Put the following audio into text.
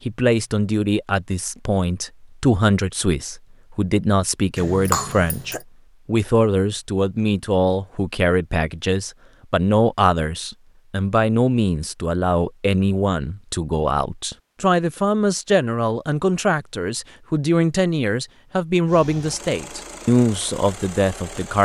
He placed on duty at this point 200 Swiss, who did not speak a word of French, with orders to admit all who carried packages, but no others, and by no means to allow anyone to go out. Try the famous general and contractors who during 10 years have been robbing the state. News of the death of the